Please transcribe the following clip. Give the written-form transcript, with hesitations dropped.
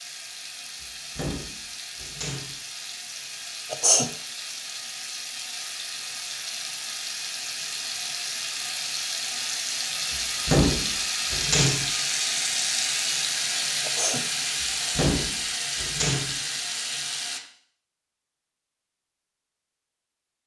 (no speech)